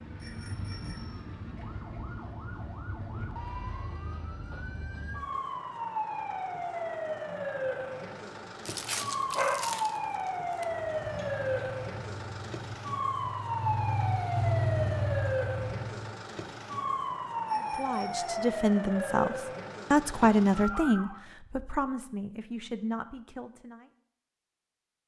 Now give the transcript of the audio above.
To defend themselves. That's quite another thing, but promise me if you should not be killed tonight.